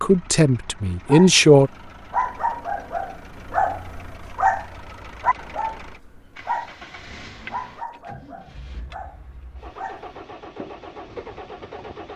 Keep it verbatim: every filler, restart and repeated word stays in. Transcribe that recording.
could tempt me. In short,